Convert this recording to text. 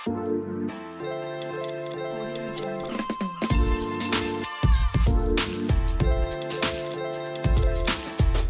(no speech)